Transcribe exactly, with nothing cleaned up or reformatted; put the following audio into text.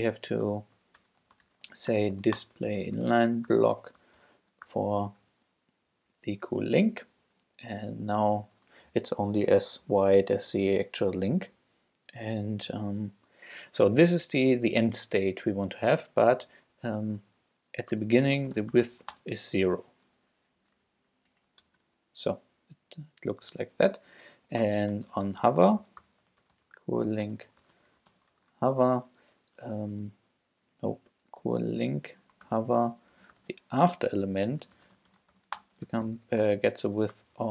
we have to say display inline block for the cool link, and now it's only as wide as the actual link. And um, so this is the the end state we want to have, but um, at the beginning the width is zero. So it, it looks like that. And on hover, cool link hover, um, nope, cool link hover, the after element become uh, gets a width of